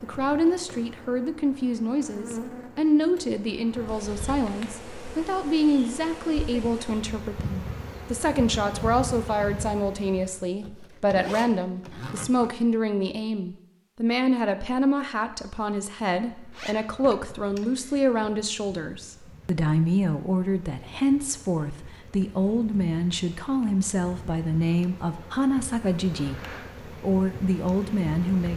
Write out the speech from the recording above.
The crowd in the street heard the confused noises and noted the intervals of silence without being exactly able to interpret them. The second shots were also fired simultaneously, but at random, the smoke hindering the aim. The man had a Panama hat upon his head and a cloak thrown loosely around his shoulders. The daimyo ordered that henceforth the old man should call himself by the name of Hanasaka Jiji, or the old man who may